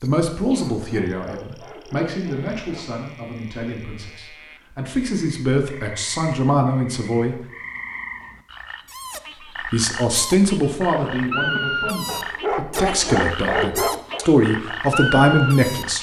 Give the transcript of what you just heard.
The most plausible theory, however, makes him the natural son of an Italian princess and fixes his birth at San Germano in Savoy, his ostensible father being one of a tax collector of the story of the diamond necklace,